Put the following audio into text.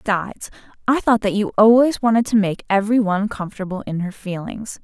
Guys, I thought that you always wanted to make everyone comfortable in her feelings.